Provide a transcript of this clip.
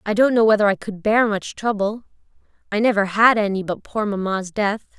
I don't know whether I could bear much trouble. I never had any but poor Mamma's death.